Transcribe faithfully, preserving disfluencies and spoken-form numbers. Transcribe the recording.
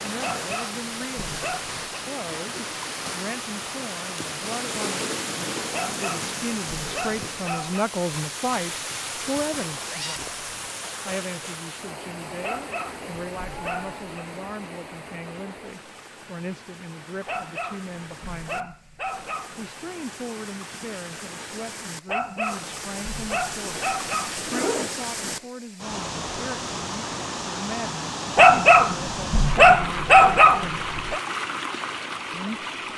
No, it has been real. So, he ran some corn and brought it on after the skin had been scraped from his knuckles in the fight for evidence. I have answered you, said Jimmy Dale, and relaxing my muscles in his arms, looking Kang limply for an instant in the grip of the two men behind him. He strained forward in the chair until the sweat and great beads sprang from his forehead. Straight and soft and poured his bones, and Eric was madness.